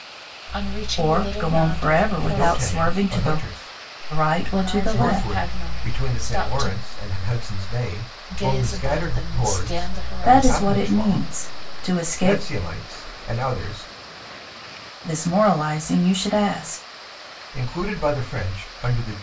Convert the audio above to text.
Or go on forever without swerving to the right or to the left. Between the St. Lawrence and Hudson's Bay, the scattered hordes. That is what it means, to escape and others. This moralizing, you should ask. Included by the French under the